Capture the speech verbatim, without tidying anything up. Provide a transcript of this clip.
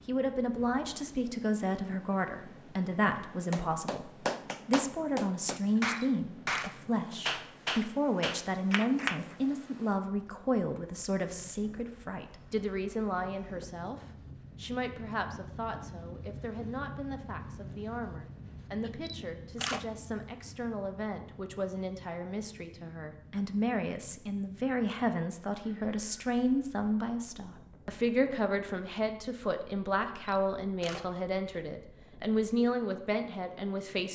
He would have been obliged to speak to Cosette of her garter, and that was impossible. This bordered on a strange theme, the flesh, before which that immense and innocent love recoiled with a sort of sacred fright. Did the reason lie in herself? She might perhaps have thought so, if there had not been the facts of the armour, and the picture to suggest some external event which was an entire mystery to her. And Marius, in the very heavens, thought he heard a strain sung by a star. A figure covered from head to foot in black cowl and mantle had entered it, and was kneeling with bent head and with face